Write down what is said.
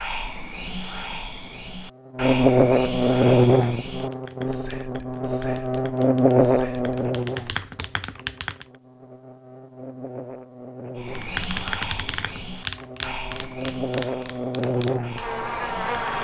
(no speech)